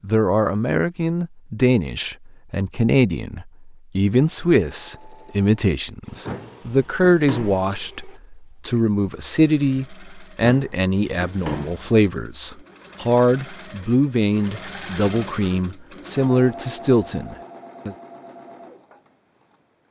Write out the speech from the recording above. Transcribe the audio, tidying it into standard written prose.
There are American, Danish, and Canadian, even Swiss, imitations. The curd is washed to remove acidity and any abnormal flavors. Hard, blue-veined, double cream, similar to Stilton.